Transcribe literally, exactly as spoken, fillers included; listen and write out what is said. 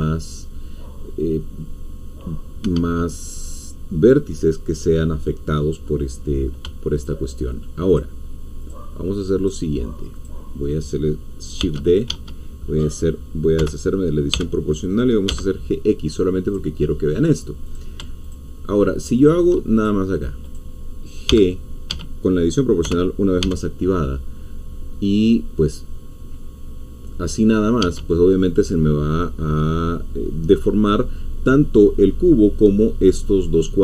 más, eh, más vértices que sean afectados por, este, por esta cuestión. Ahora, vamos a hacer lo siguiente. Voy a hacerle Shift D, voy a, hacer, voy a deshacerme de la edición proporcional y vamos a hacer G X solamente porque quiero que vean esto. Ahora, si yo hago nada más acá, G con la edición proporcional una vez más activada, y pues así nada más, pues obviamente se me va a eh, deformar tanto el cubo como estos dos cuadros.